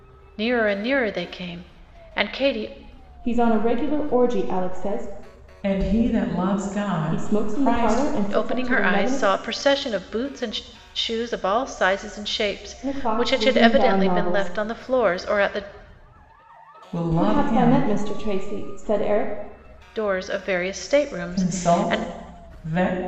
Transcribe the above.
Nearer and nearer they came, and Katie... He's on a regular orgy, Alex says. And he that loves God... He smokes in the parlor and... Opening her eyes, saw a procession of boots and shoes of all sizes and shapes, which had evidently been left on the floors or at the... Perhaps I met Mr. Tracy, said Eric. Doors of various staterooms. Consult, vet,